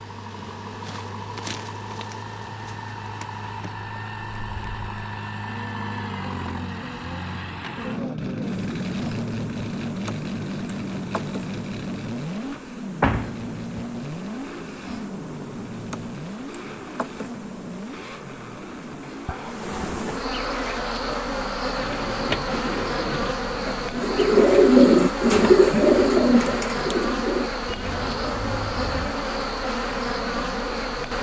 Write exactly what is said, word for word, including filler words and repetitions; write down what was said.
(no speech)